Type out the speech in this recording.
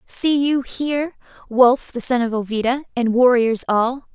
See you here, Wulf the son of Ovida, and warriors all?